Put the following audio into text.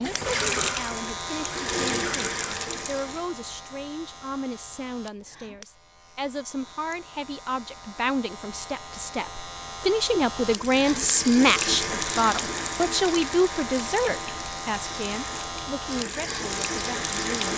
Just as Mrs. Allen had finished her canned fruit, there arose a strange, ominous sound on the stairs, as of some hard, heavy object bounding from step to step, finishing up with a grand smash of the bottle. "What shall we do for dessert?" asked Anne, looking regretfully at the dusty room.